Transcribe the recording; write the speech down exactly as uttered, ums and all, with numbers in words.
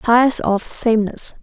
piles of sameness.